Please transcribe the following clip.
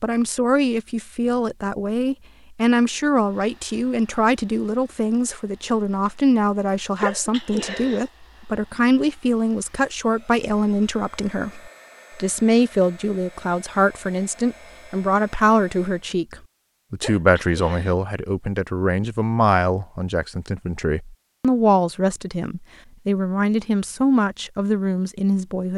But I'm sorry if you feel it that way, and I'm sure I'll write to you and try to do little things for the children often now that I shall have something to do with." But her kindly feeling was cut short by Ellen interrupting her. Dismay filled Julia Cloud's heart for an instant and brought a pallor to her cheek. The 2 batteries on the hill had opened at a range of a mile on Jackson's infantry. The walls rested him. They reminded him so much of the rooms in his boyhood.